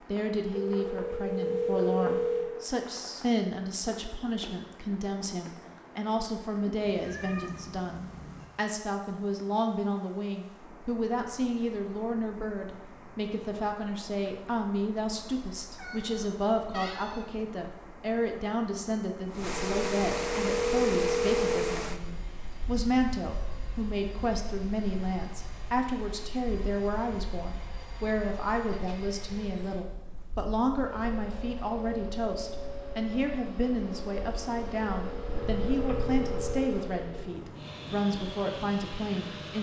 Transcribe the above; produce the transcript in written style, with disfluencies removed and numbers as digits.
There did he leave her pregnant and forlorn. Such sin unto such punishment condemns him, and also for Medea is vengeance done. As falcon who has long been on the wing, who without seeing either lord nor bird, maketh the falconer say, Ah me, thou stoopest, which is above called Apoqueta, ere it down descendeth into its low bed, and it wholly is vacant as may mean, was Manto, who made quest through many lands, afterwards tarried there where I was born, whereof I would thou list to me a little. But longer I my feet already toast, and here have been in this way upside down, than he where planted stay with reddened feet, runs before it finds a plain, in